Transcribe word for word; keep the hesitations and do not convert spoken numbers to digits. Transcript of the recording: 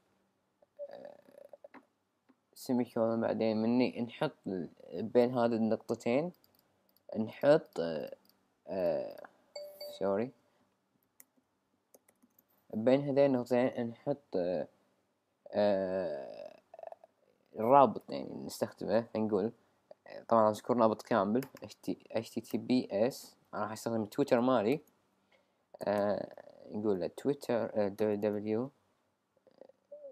سيمي كولون، بعدين مني نحط بين هذه النقطتين نحط آه آه سوري بين هذين النقطتين نحط آه آه الرابط، يعني نستخدمه. نقول طبعا اذكر رابط كامل إتش تي تي بي إس. راح استخدم تويتر مالي، آه نقول له تويتر دبليو